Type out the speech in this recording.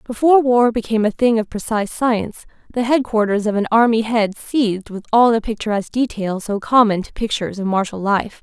Before war became a thing of precise science, the headquarters of an army head seethed with all the picturesque details so common to pictures of martial life.